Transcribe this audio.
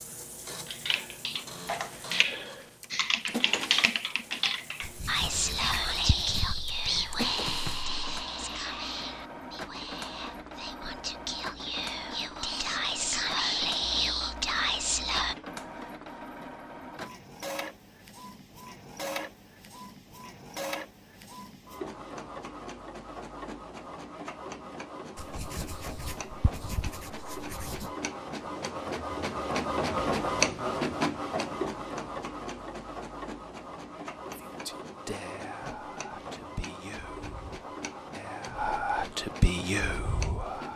To be you.